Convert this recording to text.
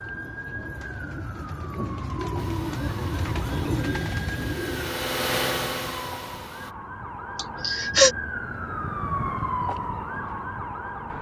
(no speech)